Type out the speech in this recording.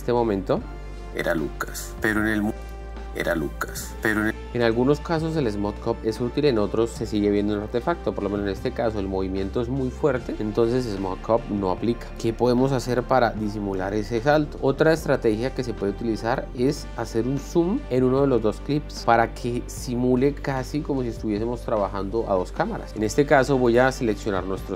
este momento era Lucas, pero en algunos casos el Smod Cup es útil, en otros se sigue viendo un artefacto. Por lo menos en este caso el movimiento es muy fuerte, entonces Smod Cup no aplica. ¿Qué podemos hacer para disimular ese salto? Otra estrategia que se puede utilizar es hacer un zoom en uno de los dos clips para que simule casi como si estuviésemos trabajando a dos cámaras. En este caso voy a seleccionar nuestro